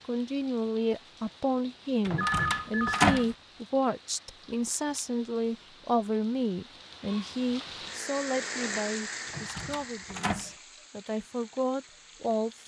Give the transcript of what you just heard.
continually upon him, and he watched incessantly over me, and he so led me by his providence that I forgot all